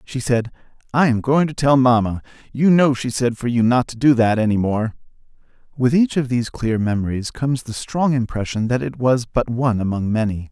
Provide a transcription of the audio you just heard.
She said, "I am going to tell Mama. You know she said for you not to do that any more." With each of these clear memories comes the strong impression that it was but one among many.